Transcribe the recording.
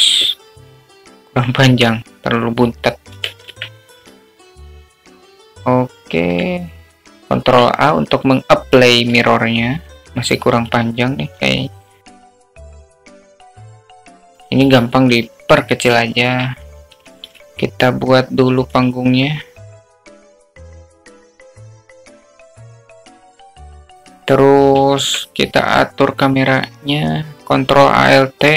kurang panjang, terlalu buntet. Oke, Ctrl A untuk mengapply mirrornya, masih kurang panjang nih kayak. Ini gampang diperkecil aja. Kita buat dulu panggungnya. Terus kita atur kameranya, Ctrl ALT